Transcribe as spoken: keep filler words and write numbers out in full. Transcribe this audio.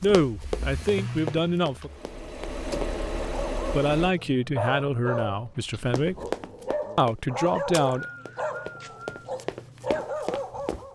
No, I think we've done enough. But I'd like you to handle her now, Mister Fenwick. Now, to drop down